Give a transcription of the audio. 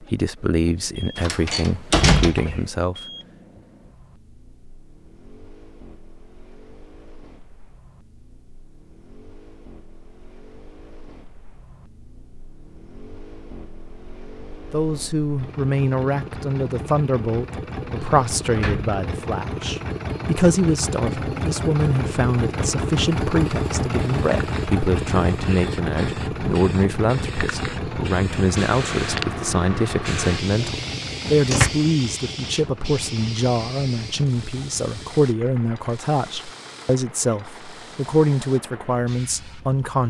He disbelieves in everything, including himself. Those who remain erect under the thunderbolt were prostrated by the flash. Because he was startled, this woman had found it a sufficient pretext to give him bread. People have tried to make him out an ordinary philanthropist, or ranked him as an altruist with the scientific and sentimental. They are displeased if you chip a porcelain jar on their chimney-piece or a courtier in their cortege, as itself, according to its requirements, unconscious.